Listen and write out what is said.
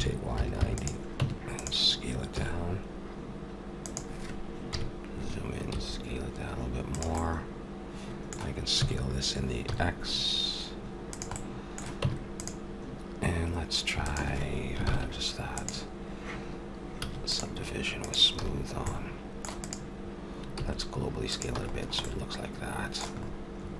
take Y90 and scale it down. Zoom in, scale it down a little bit more. I can scale this in the X. And let's try just that. Subdivision with smooth on. Let's globally scale it a bit so it looks like that.